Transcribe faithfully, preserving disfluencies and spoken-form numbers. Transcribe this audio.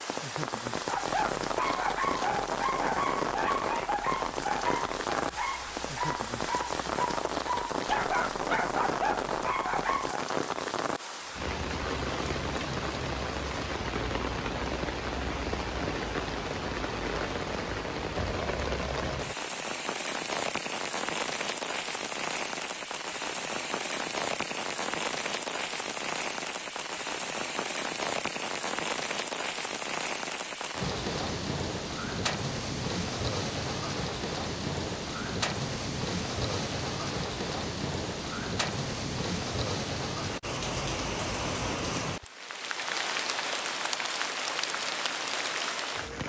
(no speech)